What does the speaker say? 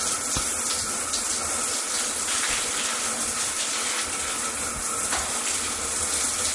(no speech)